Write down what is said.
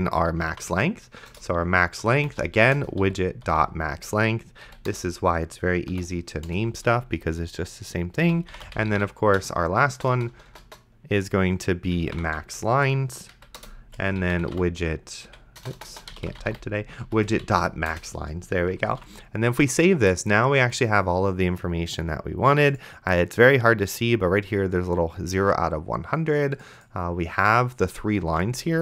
our max length. So our max length, again, widget.maxLength. This is why it's very easy to name stuff, because it's just the same thing. And then of course our last one is going to be max lines, and then widget, oops, can't type today, widget.maxLines. There we go. And then if we save this, now we actually have all of the information that we wanted. It's very hard to see, but right here there's a little 0 out of 100. We have the 3 lines here.